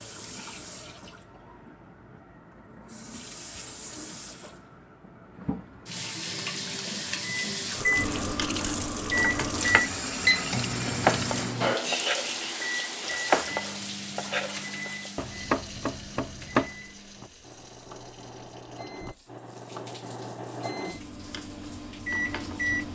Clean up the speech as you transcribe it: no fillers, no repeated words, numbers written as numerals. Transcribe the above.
(no speech)